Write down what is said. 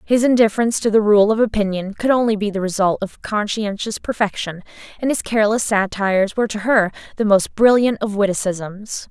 His indifference to the rule of opinion could only be the result of conscientious perfection, and his careless satires were to her the most brilliant of witticisms.